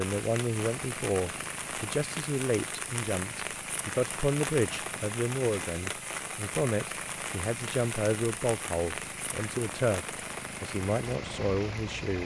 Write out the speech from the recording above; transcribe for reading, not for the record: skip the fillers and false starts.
and the one who went before, but just as he leaped and jumped, he got upon the bridge over the moor again, and from it he had to jump over a bog hole onto a turf, as he might not soil his shoes.